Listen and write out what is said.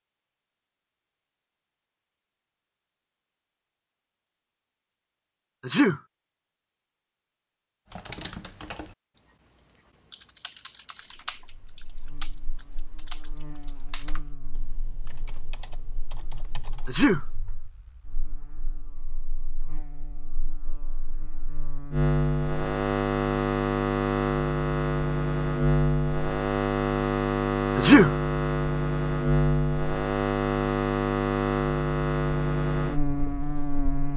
Achoo! Achoo! Achoo!